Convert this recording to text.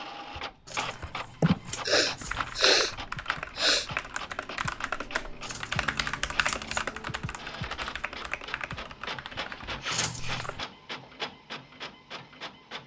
(no speech)